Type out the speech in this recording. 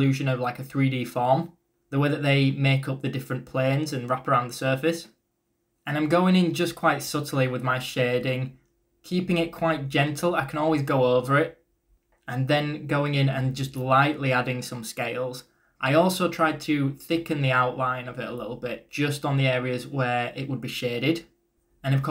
illusion of like a 3D form, the way that they make up the different planes and wrap around the surface. And I'm going in just quite subtly with my shading, keeping it quite gentle. I can always go over it, and then going in and just lightly adding some scales. I also tried to thicken the outline of it a little bit, just on the areas where it would be shaded. And of course,